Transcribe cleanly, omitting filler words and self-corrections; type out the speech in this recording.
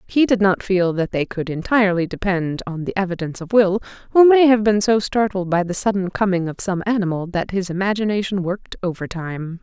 He did not feel that they could entirely depend on the evidence of Will, who may have been so startled by the sudden coming of some animal that his imagination worked overtime.